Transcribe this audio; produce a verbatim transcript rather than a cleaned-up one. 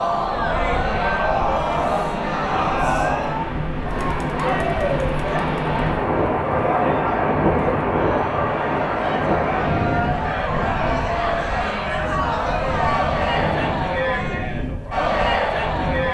(no speech)